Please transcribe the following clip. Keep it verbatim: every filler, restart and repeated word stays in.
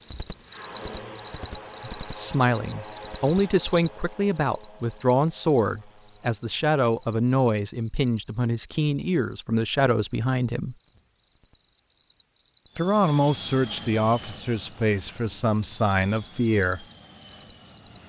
Smiling, only to swing quickly about with drawn sword as the shadow of a noise impinged upon his keen ears from the shadows behind him. Geronimo searched the officer's face for some sign of fear.